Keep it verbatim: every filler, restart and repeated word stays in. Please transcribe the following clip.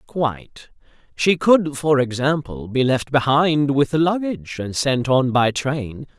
Quite. She could, for example, be left behind with the luggage and sent on by train